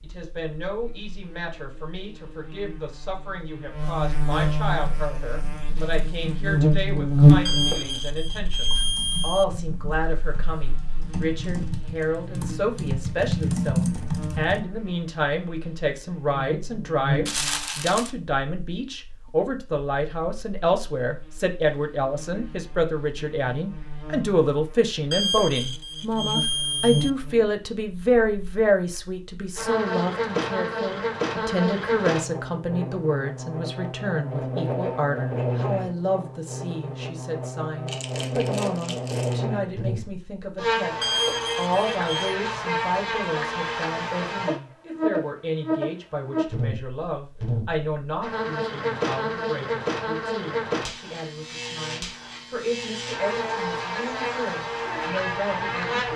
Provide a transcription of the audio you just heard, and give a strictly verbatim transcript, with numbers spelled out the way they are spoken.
It has been no easy matter for me to forgive the suffering you have caused my child, Arthur, but I came here today with kind feelings and intentions. All seem glad of her coming. Richard, Harold, and Sophie especially so. And in the meantime, we can take some rides and drives down to Diamond Beach, over to the lighthouse and elsewhere, said Edward Ellison, his brother Richard adding, and do a little fishing and boating. Mama, I do feel it to be very, very sweet to be so loved and cared for. A tender caress accompanied the words and was returned with equal ardor. How I love the sea, she said, sighing. But Mama, tonight it makes me think of a text. All thy waves and thy billows have gone over me. If there were any gauge by which to measure love, I know not whose would be found greater too, she added with a smile. For if Mister Everton is really good, no doubt it would be